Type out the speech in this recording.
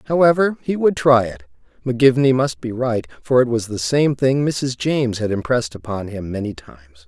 However, he would try it. McGivney must be right, for it was the same thing Mrs. James had impressed upon him many times.